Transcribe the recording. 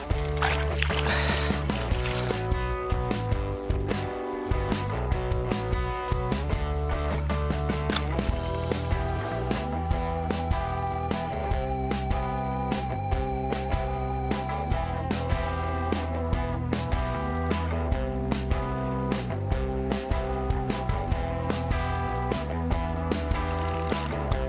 (no speech)